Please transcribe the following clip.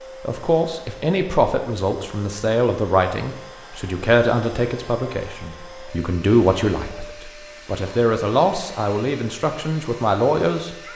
Of course, if any profit results from the sale of the writing, should you care to undertake its publication, you can do what you like with it. But if there is a loss, I will leave instructions with my lawyers